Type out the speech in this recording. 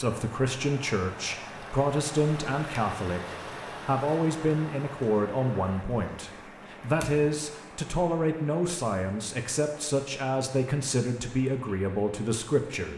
of the Christian Church, Protestant and Catholic, have always been in accord on one point, that is, to tolerate no science except such as they considered to be agreeable to the Scriptures.